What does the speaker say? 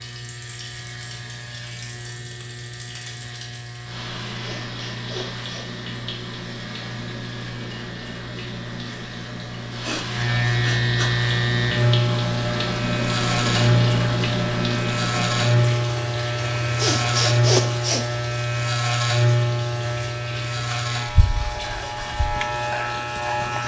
(no speech)